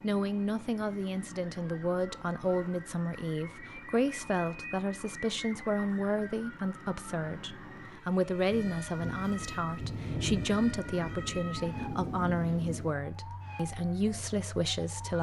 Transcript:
Knowing nothing of the incident in the wood on Old Midsummer Eve, Grace felt that her suspicions were unworthy and absurd, and with the readiness of an honest heart, she jumped at the opportunity of honouring his word and useless wishes to